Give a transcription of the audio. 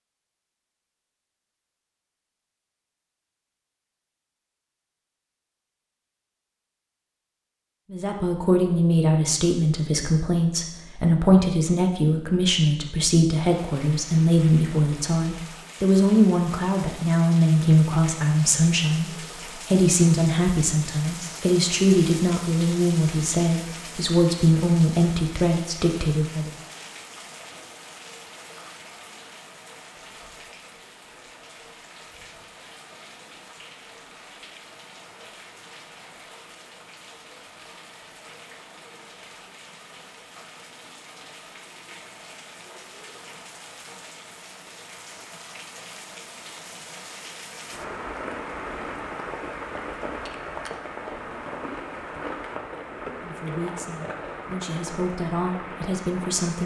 Mazeppa accordingly made out a statement of his complaints and appointed his nephew a commissioner to proceed to headquarters and lay them before the Tsar. There was only one cloud that now and then came across Adam's sunshine. Hetty seemed unhappy sometimes. It is true he did not really mean what he said, his words being only empty threats dictated by the... For weeks now, when she has hoped at all, it has been for something